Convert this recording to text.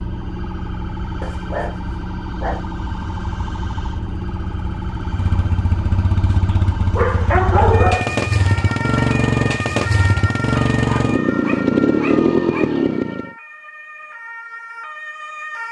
(no speech)